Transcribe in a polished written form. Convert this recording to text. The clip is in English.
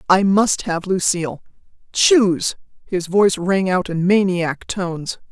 I must have Lucille. Choose!" His voice rang out in maniac tones.